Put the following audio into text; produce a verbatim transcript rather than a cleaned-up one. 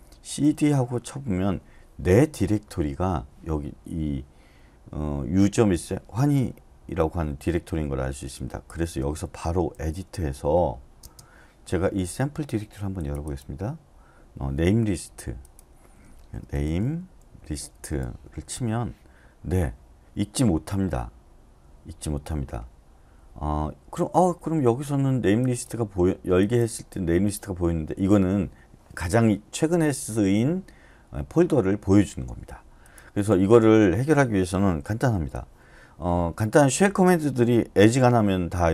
씨디하고 쳐보면 내 디렉토리가 여기 이 어, 유점이 있어요. 환희라고 하는 디렉토리인 걸 알 수 있습니다. 그래서 여기서 바로 에디트해서 제가 이 샘플 디렉토리 한번 열어보겠습니다. 어, 네임 리스트, 네임 리스트를 치면 네 읽지 못합니다. 읽지 못합니다. 어, 그럼 어 그럼 여기서는 네임 리스트가 보여 열게 했을 때 네임 리스트가 보이는데 이거는 가장 최근에 쓰인 폴더를 보여주는 겁니다. 그래서 이거를 해결하기 위해서는 간단합니다. 어, 간단한 쉘 커맨드들이 에지가 나면 다